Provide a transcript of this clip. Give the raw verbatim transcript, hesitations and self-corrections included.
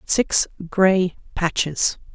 six grey patches.